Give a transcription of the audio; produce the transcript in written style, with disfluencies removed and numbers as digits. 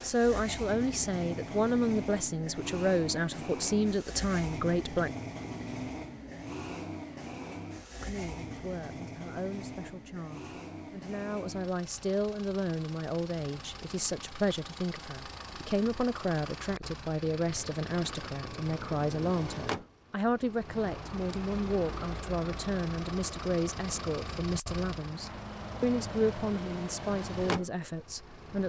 So I shall only say that one among the blessings which arose out of what seemed at the time a great black work with her own special charm, and now as I lie still and alone in my old age, it is such a pleasure to think of her. Came upon a crowd attracted by the arrest of an aristocrat, and their cries alarmed her. I hardly recollect more than one walk after our return under Mr. Gray's escort from Mr. Latham's. Weariness grew upon him in spite of all his efforts, and